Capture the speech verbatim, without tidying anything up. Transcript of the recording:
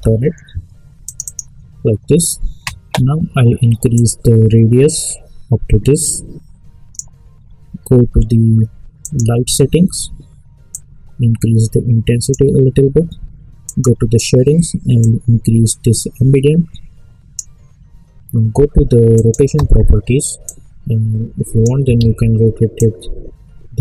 for it like this. Now I'll increase the radius up to this. Go to the light settings, increase the intensity a little bit. Go to the shadings and increase this ambient. And go to the rotation properties, and if you want then you can rotate it